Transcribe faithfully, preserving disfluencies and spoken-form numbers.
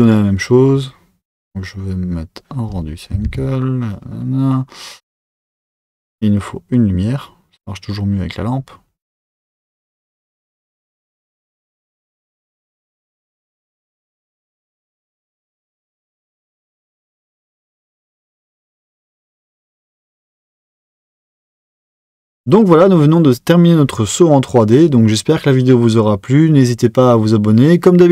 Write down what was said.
la même chose. Donc je vais me mettre un rendu cycle. Il nous faut une lumière. Ça marche toujours mieux avec la lampe. Donc voilà, nous venons de terminer notre saut en trois D. Donc j'espère que la vidéo vous aura plu. N'hésitez pas à vous abonner. Comme d'habitude,